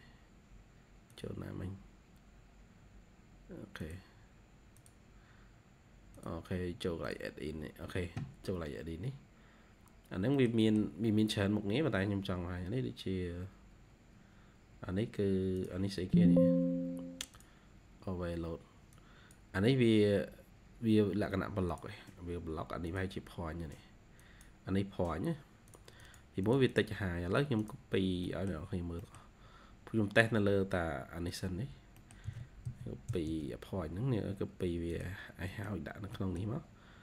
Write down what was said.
chỗ này mình ok chỗ lại in này ok chỗ lại ở đi ní anh đang vì miền chén một nghĩa vào tay nhầm chồng này đấy chia anh ấy cứ anh ấy sẽ kia này overload anh ấy vì là cái nạm block này vì block anh ấy phải chụp point như này anh ấy point nhé thì mỗi việc tách hài lấy nhầm copy ở đâu khi mưa dùng test là ta anh ấy sân đấy copy point những này copy về ai hao đã nó không ní mất